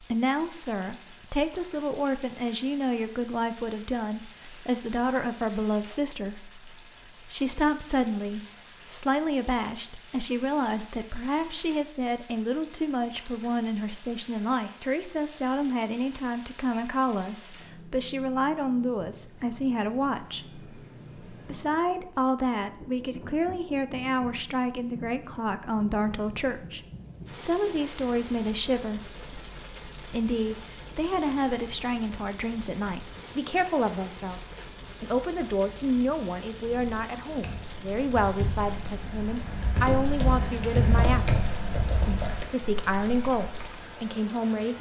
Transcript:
And now, sir, take this little orphan as you know your good wife would have done, as the daughter of our beloved sister." She stopped suddenly, slightly abashed, as she realized that perhaps she had said a little too much for one in her station in life. Teresa seldom had any time to come and call us, but she relied on Louis, as he had a watch. Beside all that, we could clearly hear the hour strike in the great clock on Darnetal Church. Some of these stories made us shiver. Indeed, they had a habit of straying into our dreams at night. "Be careful of thyself, and open the door to no one if we are not at home." "Very well," replied the peasant woman. "I only want to be rid of my apples, to seek iron and gold," and came home ready for